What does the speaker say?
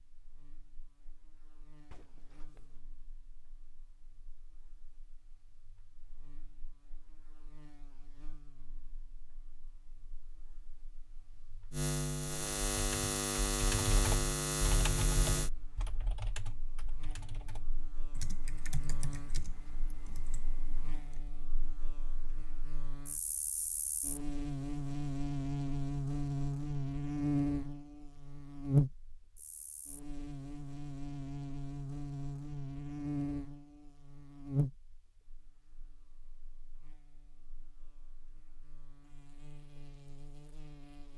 (no speech)